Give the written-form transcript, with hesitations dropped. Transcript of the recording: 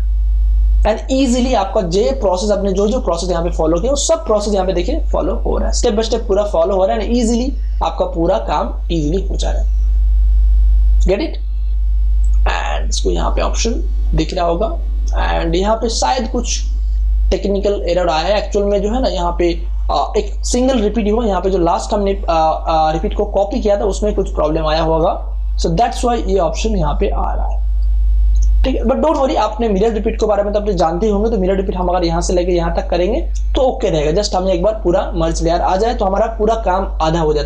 And easily आपका जो process आपने जो प्रोसेस यहाँ पे फॉलो किया वो सब प्रोसेस यहाँ पे देखिए फॉलो हो रहा है, स्टेप बाय स्टेप पूरा फॉलो हो रहा है, इजीली आपका पूरा काम इजीली हो जा रहा है। Get it? एंड इसको यहाँ पे ऑप्शन दिख रहा होगा, एंड यहाँ पे शायद कुछ टेक्निकल एरर आया है एक्चुअल में, जो है ना यहाँ पे एक सिंगल रिपीट हुआ, यहाँ पे जो लास्ट हमने रिपीट को कॉपी किया था उसमें कुछ प्रॉब्लम आया होगा, सो दैट्स व्हाई ये ऑप्शन यहाँ पे आ रहा है। ठीक है, बट डोंट वरी, आपने मिरर रिपीट के बारे में तो आप जानते होंगे, तो मिरर रिपीट हम अगर यहाँ से लेके यहाँ तक करेंगे तो ओके रहेगा। जस्ट हमें एक बार पूरा मर्ज लेयर आ जाए तो हमारा पूरा काम आधा हो जाता है।